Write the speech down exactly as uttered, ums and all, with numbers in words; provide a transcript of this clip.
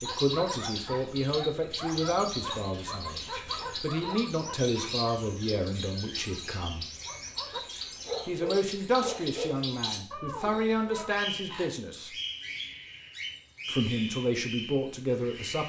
It could not, as he thought, be held effectually without his father's help, but he need not tell his father of the errand on which he had come. He is a most industrious young man, who thoroughly understands his business. From him till they shall be brought together at the supper